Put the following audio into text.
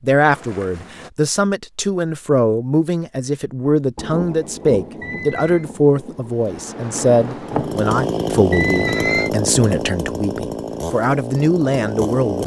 Thereafterward, the summit to and fro, moving as if it were the tongue that spake, it uttered forth a voice, and said, When I full will weep, and soon it turned to weeping. For out of the new land a whirlwind